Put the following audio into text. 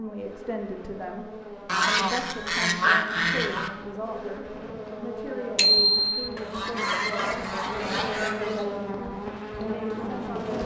extended to them. Thus the transparency is offered. Material aids through the scope of work, which is in a sense